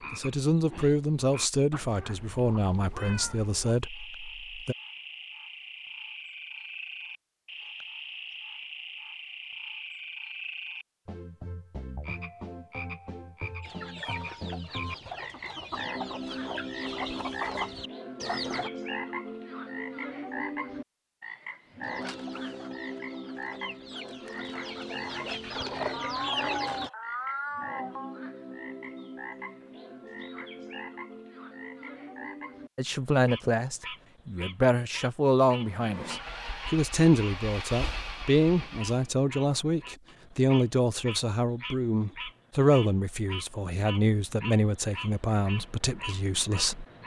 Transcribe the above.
The citizens have proved themselves sturdy fighters before now, my prince, the other said. It should land at last. You had better shuffle along behind us. She was tenderly brought up, being, as I told you last week, the only daughter of Sir Harold Broome. Sir Roland refused, for he had news that many were taking up arms, but it was useless.